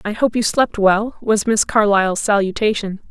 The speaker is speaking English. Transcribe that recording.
"I hope you slept well," was Miss Carlyle's salutation.